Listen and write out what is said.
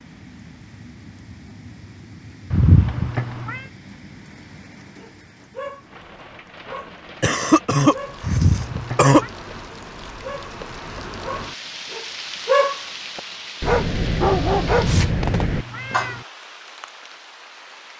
(no speech)